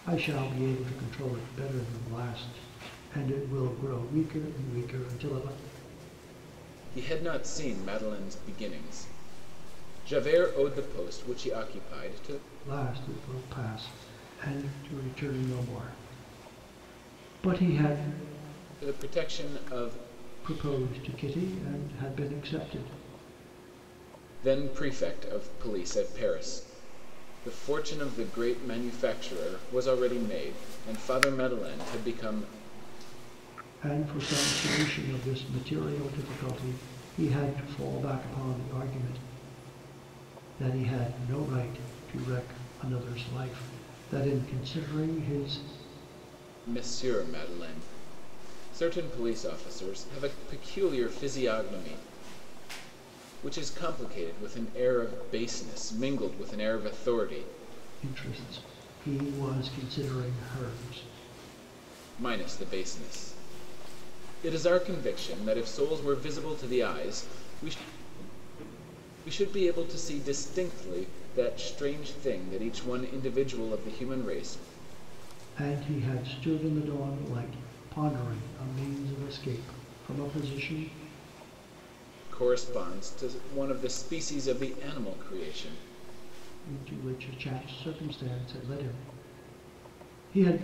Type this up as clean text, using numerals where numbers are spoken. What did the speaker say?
I shall be able to control it better than the last, and it will grow weaker and weaker until it... He had not seen Madeleine's beginnings. Javert owed the post which he occupied to... Last it will pass, and to return no more. But he had... the protection of... proposed to Kitty, and had been accepted. Then prefect of police at Paris. The fortune of the great manufacturer was already made, and Father Madeleine had become... And for some solution of this material difficulty, he had to fall back upon the argument that he had no right to wreck another's life, that in considering his... Monsieur Madeleine, certain police officers have a peculiar physiognomy, which is complicated with an air of baseness mingled with an air of authority. Interests. He was considering hers. Minus the baseness. It is our conviction that if souls were visible to the eyes, we should be able to see distinctly that strange thing that each one individual of the human race... And he had stood in the dawn of light, pondering a means of escape from a position... corresponds to one of the species of the animal creation, into which a chance circumstance had led him. He had